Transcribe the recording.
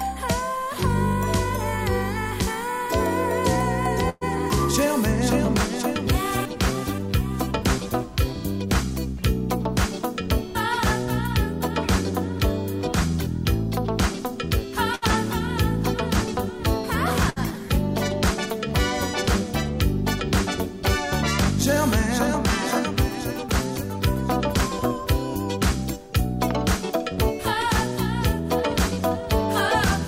(no speech)